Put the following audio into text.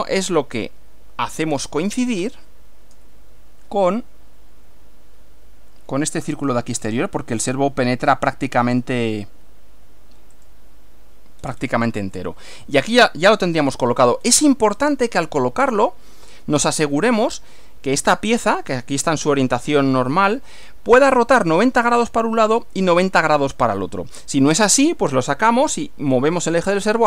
es lo que hacemos coincidir con este círculo de aquí exterior, porque el servo penetra prácticamente entero. Y aquí ya lo tendríamos colocado. Es importante que al colocarlo nos aseguremos que esta pieza, que aquí está en su orientación normal, pueda rotar 90 grados para un lado y 90 grados para el otro. Si no es así, pues lo sacamos y movemos el eje del servo